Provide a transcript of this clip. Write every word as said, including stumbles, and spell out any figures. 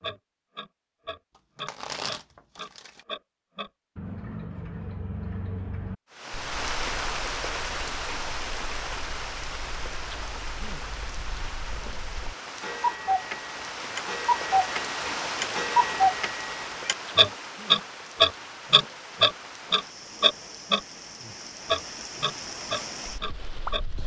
(no speech)